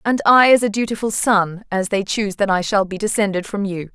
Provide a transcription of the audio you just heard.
and I as a dutiful son, as they choose that I shall be descended from you.